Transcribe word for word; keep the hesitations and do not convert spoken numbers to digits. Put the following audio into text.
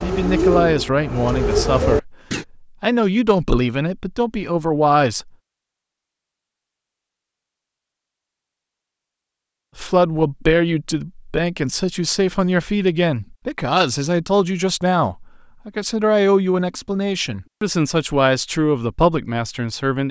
Maybe Nikolai is right in wanting to suffer. I know you don't believe in it, but don't be overwise. The flood will bear you to the bank and set you safe on your feet again. Because, as I told you just now, I consider I owe you an explanation. This in such wise true of the public master and servant